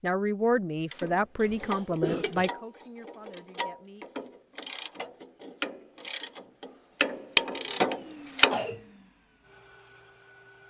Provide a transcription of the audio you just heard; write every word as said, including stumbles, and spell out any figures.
Now reward me for that pretty compliment by coaxing your father to get me...